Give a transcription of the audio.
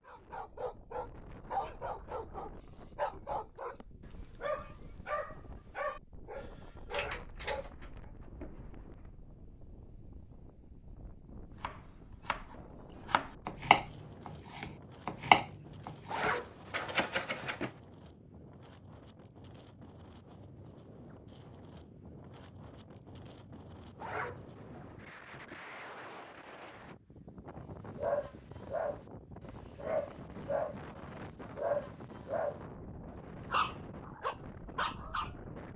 (no speech)